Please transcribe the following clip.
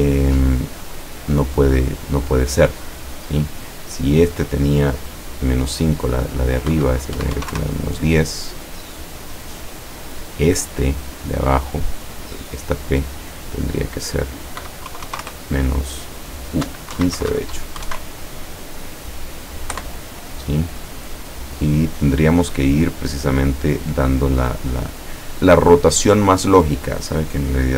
no puede ser, ¿sí? Si este tenía menos 5, la de arriba, este tenía que tener menos 10, este de abajo, esta P tendría que ser menos 15 de hecho, ¿sí? Y tendríamos que ir precisamente dando la rotación más lógica, ¿sabe? Que en realidad